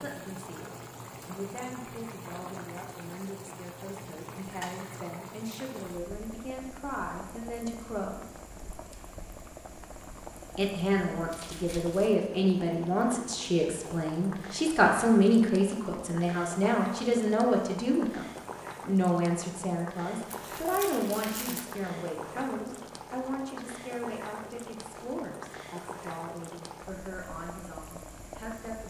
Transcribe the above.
We found kids revolving up and under the scarecrow's coat and patted its back and shook it a little and began to cry and then to crow. Aunt Hannah wants to give it away if anybody wants it, she explained. She's got so many crazy quilts in the house now, she doesn't know what to do with them. No, answered Santa Claus, but I don't want you to scare away crows. I want you to scare away Arctic explorers. That's the doll waiting for her on his arm, tucked up